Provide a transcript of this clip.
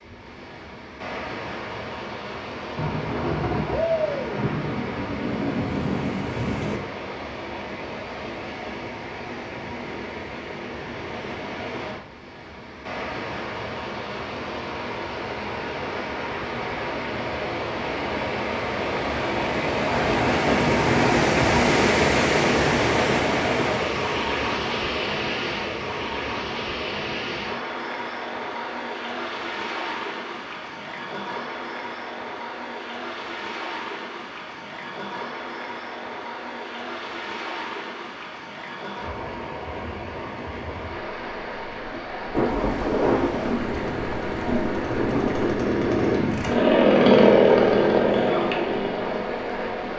(no speech)